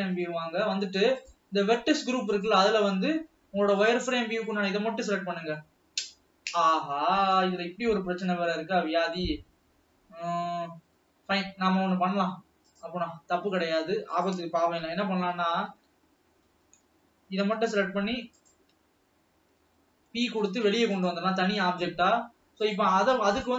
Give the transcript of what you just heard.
நம்பிடுவாங்க. வந்துட்டு இந்த vertex group இருக்குல்ல, அதுல வந்து உங்களோட வயர் ஃப்ரேம் வியூக்கு நான் இதை மட்டும் செலக்ட் பண்ணுங்க. ஆஹா, இதுல இப்படி ஒரு பிரச்சனை வேற இருக்கா, வியாதி. ஃபைன், நாம ஒண்ணு பண்ணலாம். அப்போ தப்பு கிடையாது, ஆபத்து பாவம் இல்லை. என்ன பண்ணலாம்னா இதை மட்டும் செலக்ட் பண்ணி P கொடுத்து வெளியே கொண்டு வந்துடலாம் தனி ஆப்ஜெக்டா. ஸோ இப்போ அதுக்கு